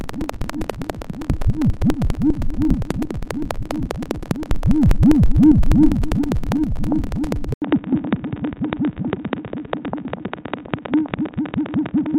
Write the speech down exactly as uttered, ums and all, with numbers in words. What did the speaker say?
(no speech)